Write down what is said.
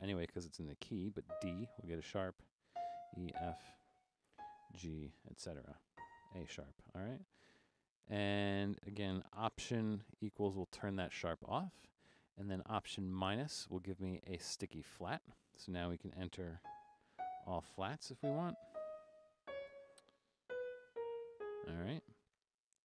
anyway because it's in the key, but D, we'll get a sharp, E, F, G, etc. A sharp, all right? And again, option equals will turn that sharp off, and then option minus will give me a sticky flat. So now we can enter all flats if we want. All right.